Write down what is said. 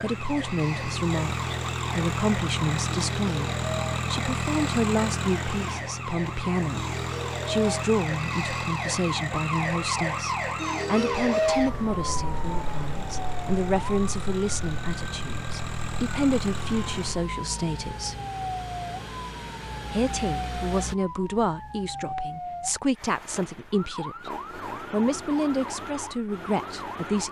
Her deportment was remarked, her accomplishments displayed. She performed her last new pieces upon the piano. She was drawn into conversation by her hostess, and upon the timid modesty of her replies and the reference of her listening attitudes depended her future social status. Hetty, who was in her boudoir eavesdropping, squeaked out something impudent. When Miss Belinda expressed her regret at these